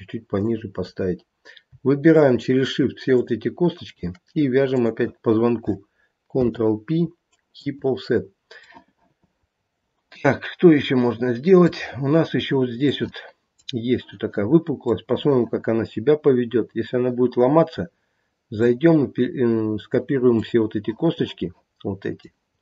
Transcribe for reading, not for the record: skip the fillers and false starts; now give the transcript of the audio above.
чуть пониже поставить. Выбираем через Shift все вот эти косточки и вяжем опять по звонку. Ctrl-P, Keep Offset. Так, что еще можно сделать? У нас еще вот здесь вот есть вот такая выпуклость. Посмотрим, как она себя поведет. Если она будет ломаться, зайдем и скопируем все вот эти косточки. Вот эти.